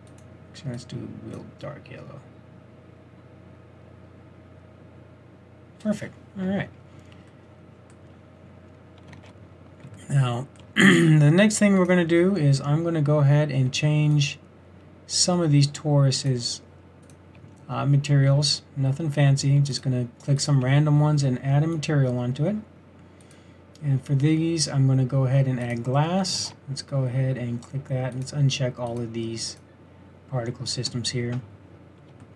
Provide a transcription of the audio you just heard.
Actually, let's do real dark yellow. Perfect. All right. Now, the next thing we're going to do is I'm going to go ahead and change some of these Taurus's materials. Nothing fancy. Just going to click some random ones and add a material onto it. And for these, I'm going to go ahead and add glass. Let's go ahead and click that. Let's uncheck all of these particle systems here.